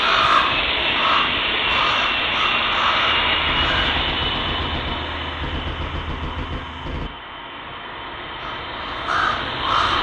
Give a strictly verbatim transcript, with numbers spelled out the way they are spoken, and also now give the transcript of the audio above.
(no speech)